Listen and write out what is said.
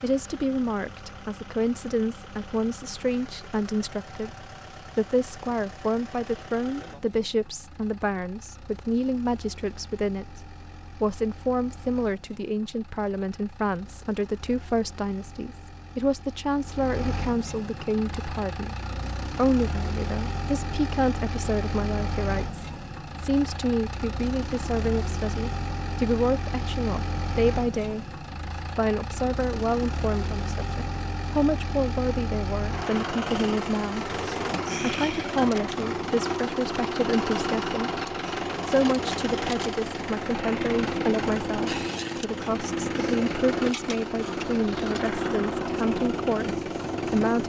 It is to be remarked, as a coincidence at once strange and instructive, that this square formed by the throne, the bishops, and the barons, with kneeling magistrates within it, was in form similar to the ancient Parliament in France under the two first dynasties. It was the chancellor who counselled the king to pardon. "Only rarely, though. This piquant episode of my life," he writes, "seems to me to be really deserving of study, to be worth etching up, day by day, by an observer well informed on the subject. How much more worthy they were than the people who live now." I try to calm a little this retrospective enthusiasm, so much to the prejudice of my contemporaries and of myself, for the costs of the improvements made by the Queen to her residence at Hampton Court amount